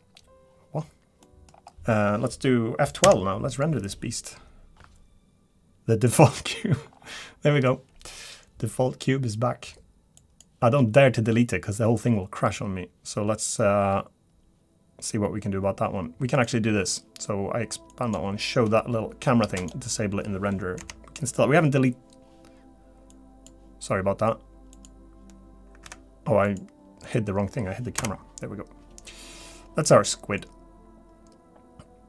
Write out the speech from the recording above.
Well, let's do F12 now. Let's render this beast. The default cube. There we go. Default cube is back. I don't dare to delete it because the whole thing will crash on me. So let's see what we can do about that one. We can actually do this. So I expand that one, show that little camera thing, disable it in the renderer. We can still, we haven't deleted. Sorry about that. Oh, I hid the wrong thing. I hid the camera. There we go. That's our squid.